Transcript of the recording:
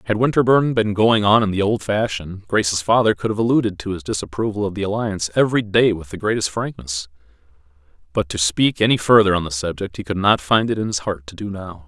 Had Winterbourne been going on in the old fashion, Grace's father could have alluded to his disapproval of the alliance every day with the greatest frankness. But to speak any further on the subject he could not find it in his heart to do now.